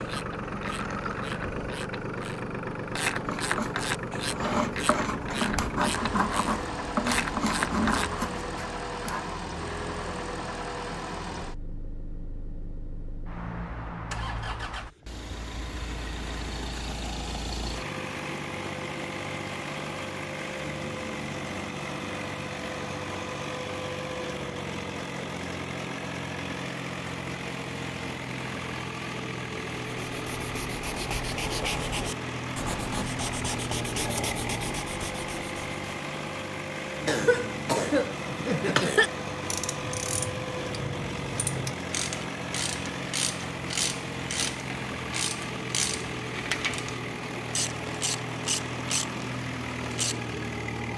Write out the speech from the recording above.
(no speech)